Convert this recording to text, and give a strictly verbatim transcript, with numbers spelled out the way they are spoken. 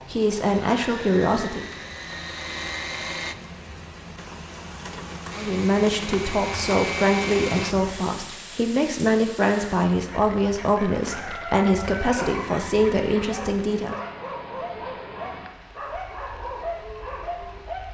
He's an actual curiosity. He managed to talk so frankly and so fast. He makes many friends by his obvious openness and his capacity for seeing the interesting detail.